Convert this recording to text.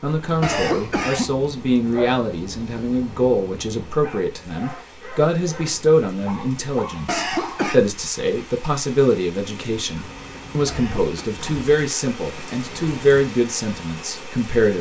On the contrary, our souls being realities and having a goal which is appropriate to them, God has bestowed on them intelligence, that is to say, the possibility of education. It was composed of two very simple and two very good sentiments, comparative